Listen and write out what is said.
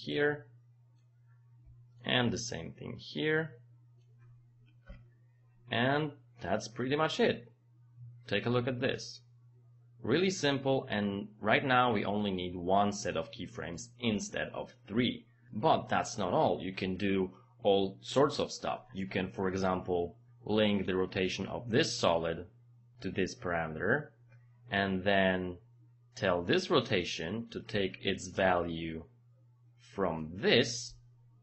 here, and the same thing here, and that's pretty much it. Take a look at this. Really simple, and right now we only need one set of keyframes instead of 3. But that's not all. You can do all sorts of stuff. You can, for example, link the rotation of this solid to this parameter, and then tell this rotation to take its value from this